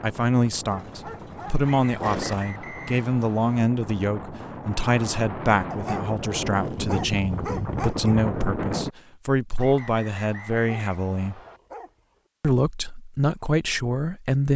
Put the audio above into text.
I finally stopped, put him on the offside, gave him the long end of the yoke, and tied his head back with the halter strap to the chain, but to no purpose, for he pulled by the head very heavily. I looked, not quite sure, and